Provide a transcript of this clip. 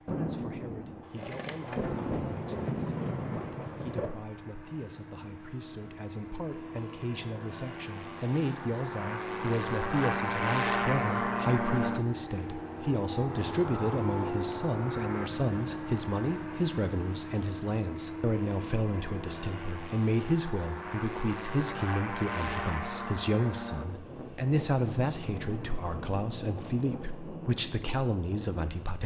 But as for Herod, he dealt them out of their thoughts in the same way. He deprived Matthias of the high priesthood as in part an occasion of this action, and made Eleazar, who was Matthias' wife's brother, high priest in his stead. He also distributed among his sons and their sons his money, his revenues, and his lands. Herod now fell into a distemper, and made his will, and bequeathed his kingdom to Antipas, his youngest son, and this out of that hatred to Archelaus and Philip, which the calumnies of Antipater